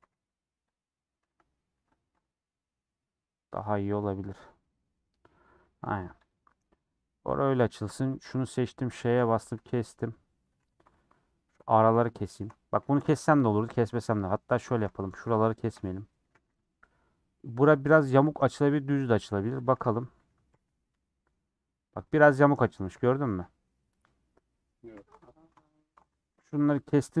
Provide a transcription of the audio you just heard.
daha iyi olabilir. Aynen. Orada öyle açılsın. Şunu seçtim. Şeye bastım. Kestim. Şu araları keseyim. Bak bunu kessem de olurdu. Kesmesem de. Hatta şöyle yapalım. Şuraları kesmeyelim. Bura biraz yamuk açılabilir. Düz de açılabilir. Bakalım. Bak biraz yamuk açılmış. Gördün mü? Evet. Şunları kestim.